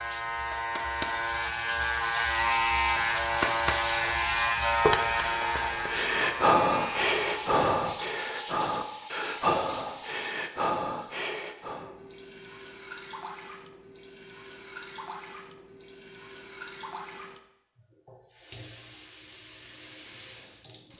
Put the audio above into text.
(no speech)